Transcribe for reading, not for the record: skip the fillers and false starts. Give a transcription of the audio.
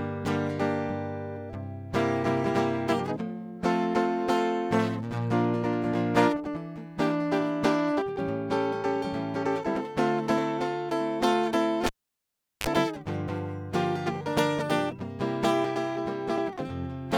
(no speech)